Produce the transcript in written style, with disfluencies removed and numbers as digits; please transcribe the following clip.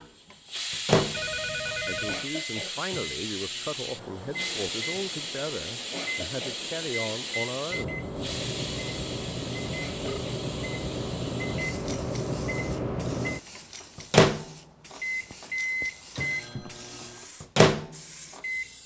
casualties, and finally we were cut off from headquarters altogether and had to carry on our own.